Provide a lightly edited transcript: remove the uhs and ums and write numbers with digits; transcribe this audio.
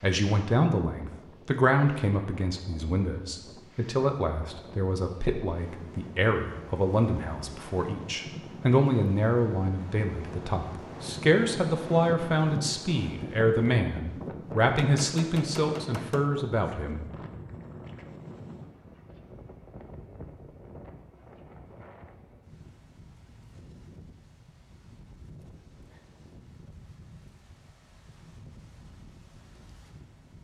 As you went down the length, the ground came up against these windows, until at last there was a pit-like, the area of a London house before each, and only a narrow line of daylight at the top. Scarce had the flyer found its speed ere the man, wrapping his sleeping silks and furs about him,